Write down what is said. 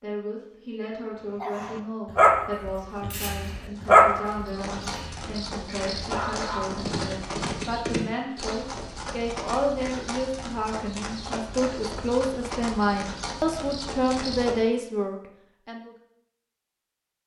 The roof he led her to a grassy knoll that was half-sized and further down the run. Then she said she told him. But the men folk gave all their ears to hearken, and stood as close as they might. Others would turn to their day's work,